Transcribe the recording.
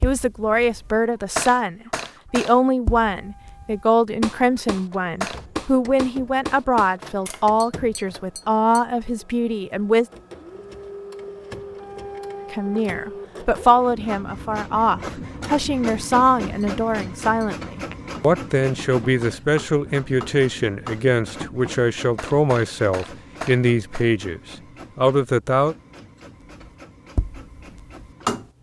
He was the glorious bird of the sun, the only one, the gold and crimson one, who when he went abroad filled all creatures with awe of his beauty and wisdom. Come near, but followed him afar off, hushing their song and adoring silently. What then shall be the special imputation against which I shall throw myself in these pages? Out of the